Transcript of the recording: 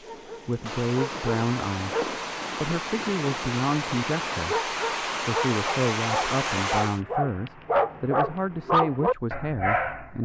with grave brown eyes, but her figure was beyond conjecture, for she was so wrapped up in brown furs that it was hard to say which was hair and